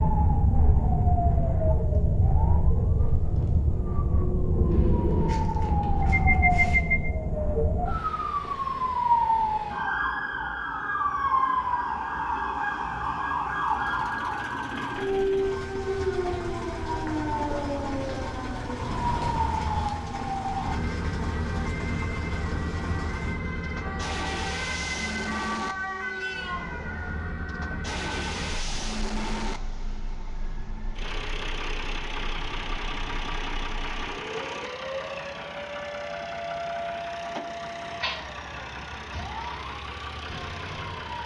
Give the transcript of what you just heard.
(no speech)